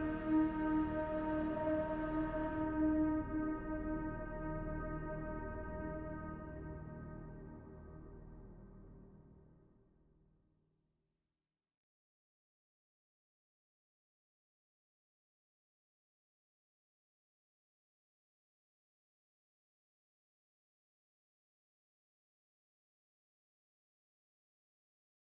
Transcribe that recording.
(no speech)